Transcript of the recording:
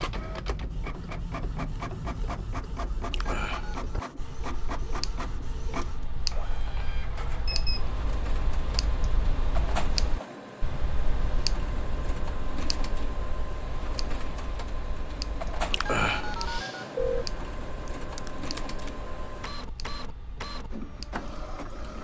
(no speech)